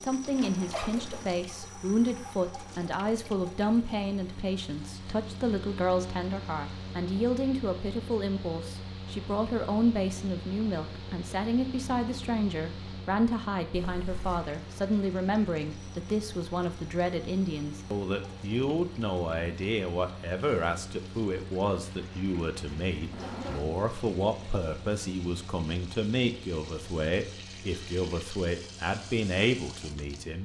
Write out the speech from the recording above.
Something in his pinched face, wounded foot, and eyes full of dumb pain and patience touched the little girl's tender heart, and yielding to a pitiful impulse, she brought her own basin of new milk, and setting it beside the stranger, ran to hide behind her father, suddenly remembering that this was one of the dreaded Indians. So that you'd no idea whatever as to who it was that you were to meet, or for what purpose he was coming to meet Gilverthwaite, if Gilverthwaite had been able to meet him.